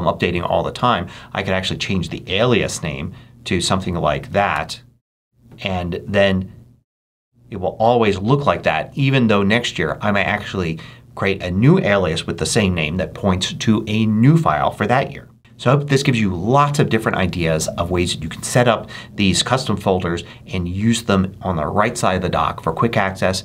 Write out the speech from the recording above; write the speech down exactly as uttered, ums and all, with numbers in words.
updating all the time, I could actually change the alias name to something like that, and then it will always look like that, even though next year I might actually create a new alias with the same name that points to a new file for that year. So I hope this gives you lots of different ideas of ways that you can set up these custom folders and use them on the right side of the dock for quick access